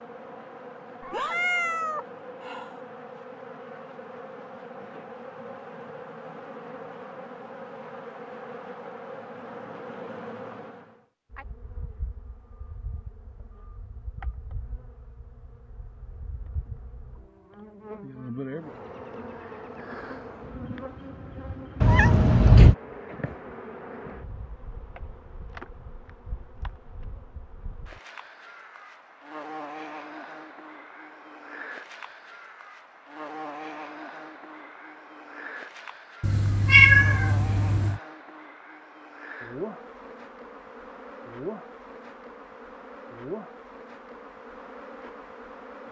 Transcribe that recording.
A little bit everywhere. Whoa.